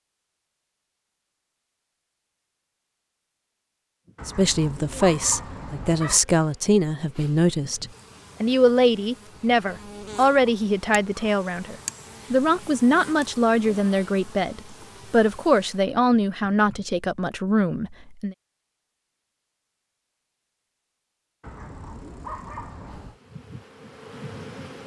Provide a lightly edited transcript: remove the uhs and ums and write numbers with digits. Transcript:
especially of the face, like that of Scarlatina, have been noticed. And you a lady? Never. Already he had tied the tail round her. The rock was not much larger than their great bed, but of course they all knew how not to take up much room.